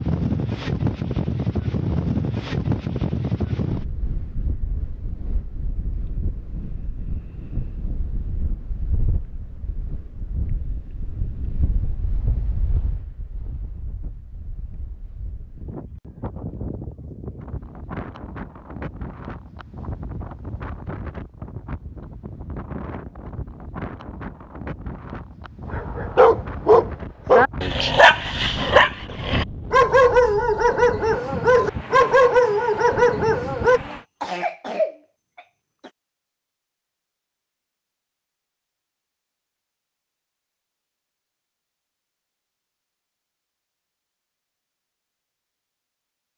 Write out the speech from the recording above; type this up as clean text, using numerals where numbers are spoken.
(no speech)